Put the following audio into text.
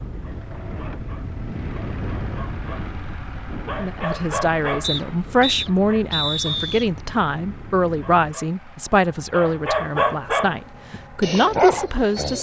At his diaries in the fresh morning hours and forgetting the time, early rising, in spite of his early retirement last night, could not be supposed to